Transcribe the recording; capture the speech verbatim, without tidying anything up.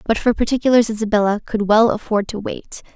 but for particulars Isabella could well afford to wait.